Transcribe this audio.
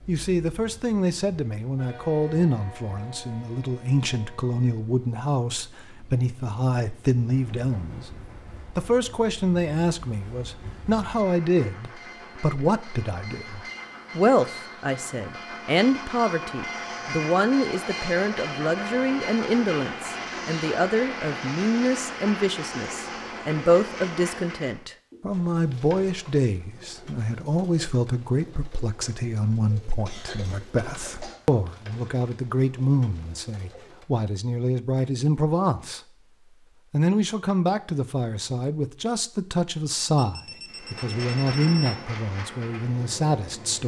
You see, the first thing they said to me when I called in on Florence in a little ancient colonial wooden house beneath the high, thin-leaved elms, the first question they asked me was not how I did, but what did I do? Wealth, I said, and poverty. The one is the parent of luxury and indolence, and the other of meanness and viciousness, and both of discontent. From my boyish days, I had always felt a great perplexity on one point in Macbeth. Or look out at the great moon and say, why, it is nearly as bright as in Provence. And then we shall come back to the fireside with just the touch of a sigh, because we are not in that Provence where even the saddest story